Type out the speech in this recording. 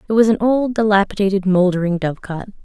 It was an old, dilapidated, moldering dovecot.